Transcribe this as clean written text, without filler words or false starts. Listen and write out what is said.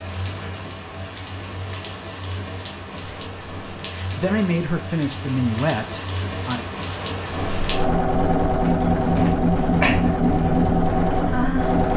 Then I made her finish the minuet.